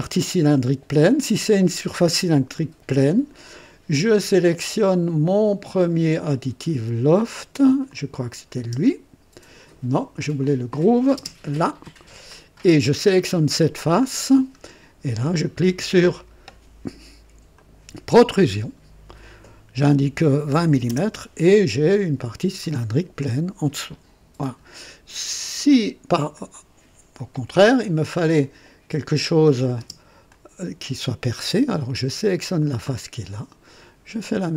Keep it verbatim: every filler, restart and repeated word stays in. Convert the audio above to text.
partie cylindrique pleine. Si c'est une surface cylindrique pleine, je sélectionne mon premier additif Loft. Je crois que c'était lui. Non, je voulais le groove, là. Et je sélectionne cette face. Et là, je clique sur protrusion. J'indique vingt millimètres et j'ai une partie cylindrique pleine en dessous. Voilà. Si, par, au contraire, il me fallait quelque chose qui soit percé, alors je sélectionne la face qui est là, je fais la même